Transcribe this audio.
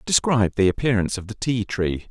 Describe the appearance of the tea tree.